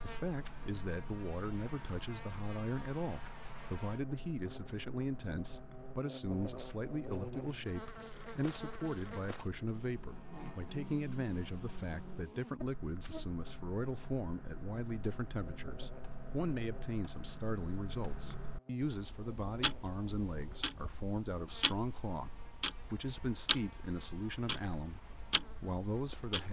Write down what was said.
The fact is that the water never touches the hot iron at all, provided the heat is sufficiently intense, but assumes a slightly elliptical shape and is supported by a cushion of vapor. By taking advantage of the fact that different liquids assume a spheroidal form at widely different temperatures, one may obtain some startling results. The uses for the body, arms, and legs are formed out of strong cloth, which has been steeped in a solution of alum, while those for the